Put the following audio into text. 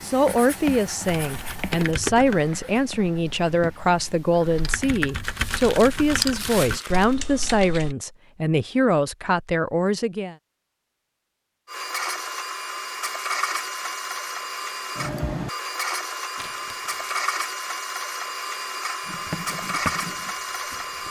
So Orpheus sang, and the sirens, answering each other across the golden sea, till Orpheus's voice drowned the sirens, and the heroes caught their oars again.